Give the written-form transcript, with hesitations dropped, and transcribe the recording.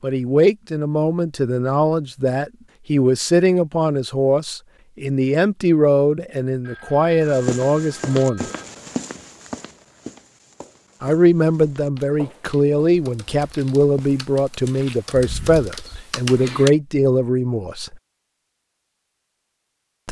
but he waked in a moment to the knowledge that he was sitting upon his horse in the empty road and in the quiet of an August morning. I remembered them very clearly when Captain Willoughby brought to me the first feather, and with a great deal of remorse.